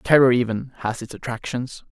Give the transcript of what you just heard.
Terror even has its attractions.